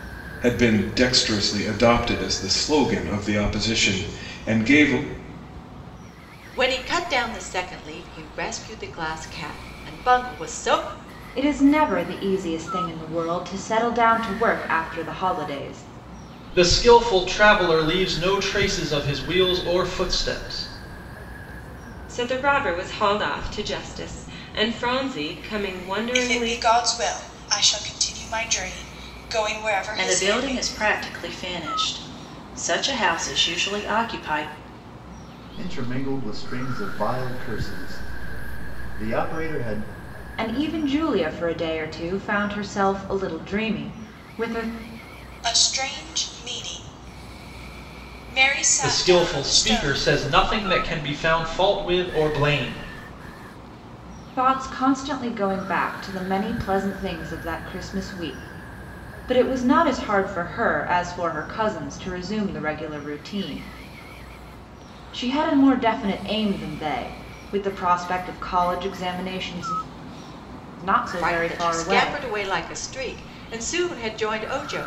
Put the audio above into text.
had been dexterously adopted as the slogan of the opposition, and gave... When he cut down the second leaf, he rescued the glass cat, and Bungle was so... It is never the easiest thing in the world to settle down to work after the holidays. The skillful traveler leaves no traces of his wheels or footsteps. So the robber was hauled off to justice, and Phronsie, coming wonderingly... If it be God's will, I shall continue my journey, going wherever his... And the building is practically finished. Such a house is usually occupied... intermingled with strings of vile curses. The operator had... And even Julia, for a day or two, found herself a little dreamy, with her... A strange meeting. Mary sat... The skillful speaker says nothing that can be found fault with or blame. Thoughts constantly going back to the many pleasant things of that Christmas week. But it was not as hard for her as for her cousins to resume the regular routine. She had a more definite aim than they, with the prospect of college examinations not so very far away. She scampered away like a streak, and soon had joined Ojo,